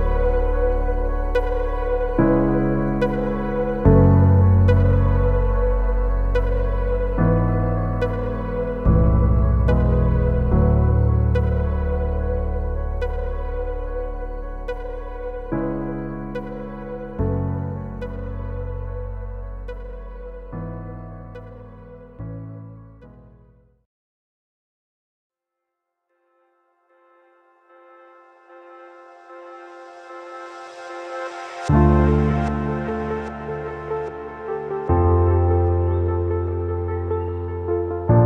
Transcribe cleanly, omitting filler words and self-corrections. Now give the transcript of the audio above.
(no speech)